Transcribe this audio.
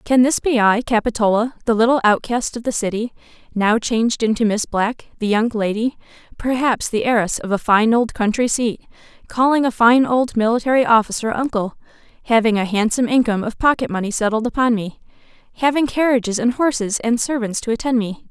Can this be I, Capitola, the little outcast of the city, now changed into Miss Black, the young lady, perhaps the heiress of a fine old country seat, calling a fine old military officer uncle, having a handsome income of pocket money settled upon me, having carriages and horses and servants to attend me,